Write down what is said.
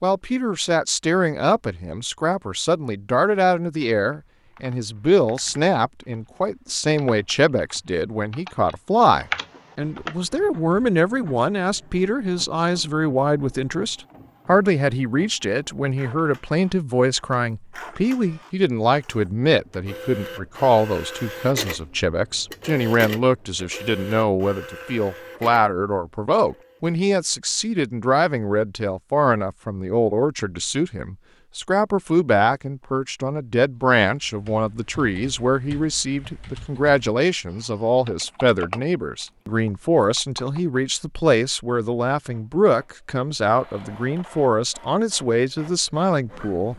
While Peter sat staring up at him, Scrapper suddenly darted out into the air, and his bill snapped in quite the same way Chebec's did when he caught a fly. "And was there a worm in every one?" asked Peter, his eyes very wide with interest. Hardly had he reached it when he heard a plaintive voice crying, "Pee-wee!" He didn't like to admit that he couldn't recall those two cousins of Chebec's. Jenny Wren looked as if she didn't know whether to feel flattered or provoked. When he had succeeded in driving Redtail far enough from the old orchard to suit him, Scrapper flew back and perched on a dead branch of one of the trees, where he received the congratulations of all his feathered neighbors. Green Forest until he reached the place where the Laughing Brook comes out of the Green Forest on its way to the Smiling Pool